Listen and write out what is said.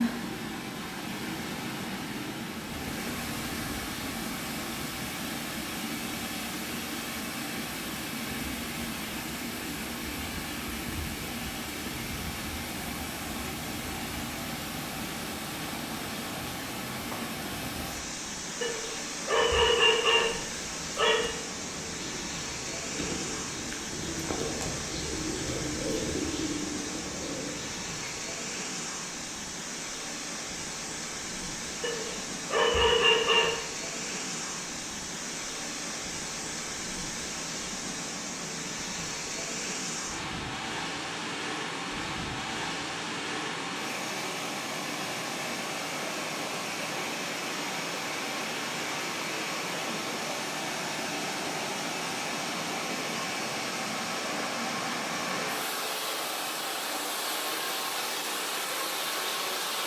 (no speech)